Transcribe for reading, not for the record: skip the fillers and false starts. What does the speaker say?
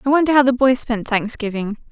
I wonder how the boys spent Thanksgiving.